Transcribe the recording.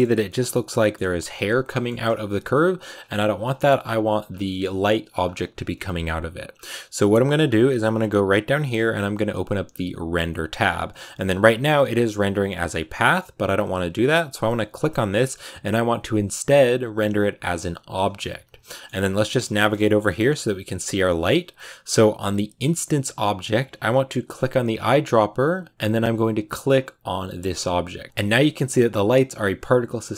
that it just looks like there is hair coming out of the curve, and I don't want that. I want the light object to be coming out of it. So what I'm going to do is I'm going to go right down here and I'm going to open up the render tab. And then right now it is rendering as a path, but I don't want to do that. So I want to click on this and I want to instead render it as an object. And then let's just navigate over here so that we can see our light. So on the instance object, I want to click on the eyedropper and then I'm going to click on this object. And now you can see that the lights are a particle system